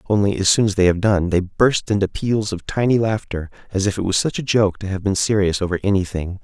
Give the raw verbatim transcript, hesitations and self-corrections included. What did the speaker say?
only as soon as they have done, they burst into peals of tiny laughter, as if it was such a joke to have been serious over anything.